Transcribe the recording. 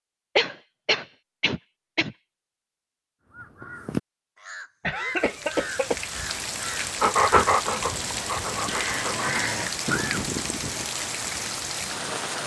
(no speech)